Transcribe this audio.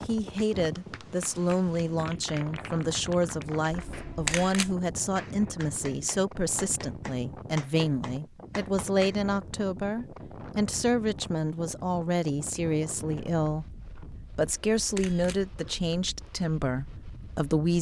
He hated this lonely launching from the shores of life of one who had sought intimacy so persistently and vainly. It was late in October, and Sir Richmond was already seriously ill, but scarcely noted the changed timbre of the wheezing